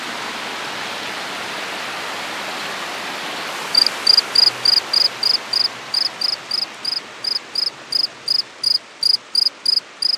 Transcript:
(no speech)